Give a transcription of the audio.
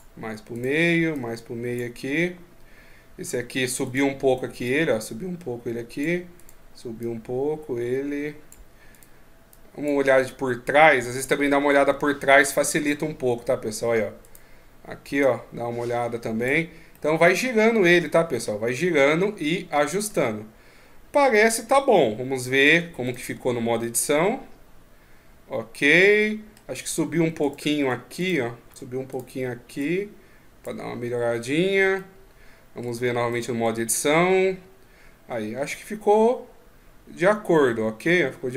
Mais pro meio aqui. Esse aqui subiu um pouco aqui ele, ó, subiu um pouco ele aqui, subiu um pouco ele. Vamos olhar de por trás, às vezes também dá uma olhada por trás, facilita um pouco, tá, pessoal? Aí, ó. Aqui, ó, dá uma olhada também. Então vai girando ele, tá, pessoal? Vai girando e ajustando. Parece tá bom. Vamos ver como que ficou no modo edição. Ok. Acho que subiu um pouquinho aqui, ó. Subiu um pouquinho aqui para dar uma melhoradinha. Vamos ver novamente no modo edição. Aí, acho que ficou de acordo, ok? Ficou de